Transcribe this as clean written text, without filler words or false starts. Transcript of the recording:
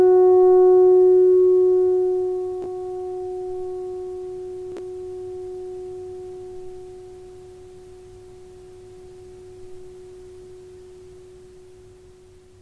(no speech)